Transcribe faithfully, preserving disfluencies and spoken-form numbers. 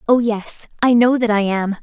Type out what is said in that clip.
Oh yes, I know that I am.